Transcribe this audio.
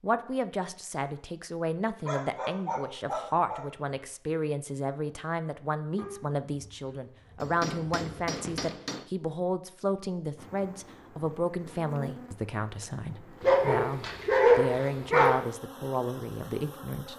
What we have just said takes away nothing of the anguish of heart which one experiences every time that one meets one of these children, around whom one fancies that he beholds floating the threads of a broken family. The Countess sighed. Now, the erring child is the corollary of the ignorant